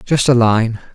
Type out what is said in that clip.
Just a line.